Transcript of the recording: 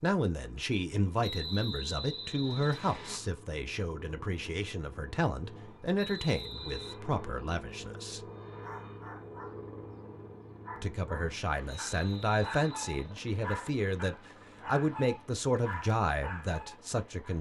Now and then she invited members of it to her house if they showed an appreciation of her talent and entertained with proper lavishness. To cover her shyness, and I fancied she had a fear that I would make the sort of jibe that such a